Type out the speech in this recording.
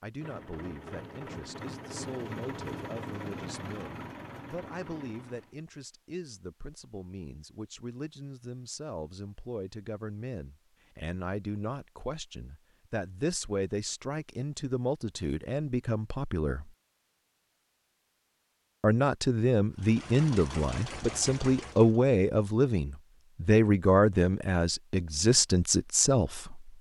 I do not believe that interest is the sole motive of religious will, but I believe that interest is the principal means which religions themselves employ to govern men, and I do not question that this way they strike into the multitude and become popular. Are not to them the end of life, but simply a way of living. They regard them as existence itself.